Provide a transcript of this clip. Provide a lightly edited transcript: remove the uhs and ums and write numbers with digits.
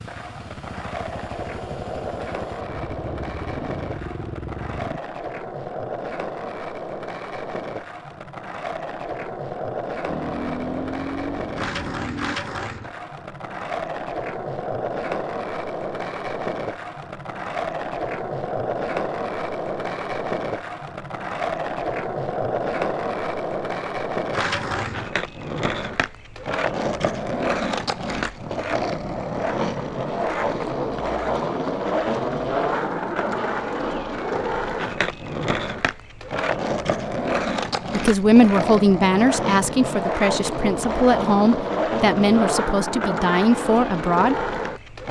Because women were holding banners asking for the precious principle at home that men were supposed to be dying for abroad?